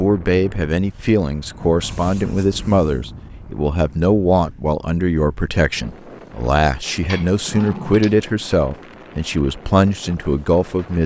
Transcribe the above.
poor babe have any feelings correspondent with its mother's, it will have no want while under your protection." Alas! she had no sooner quitted it herself than she was plunged into a gulf of misery.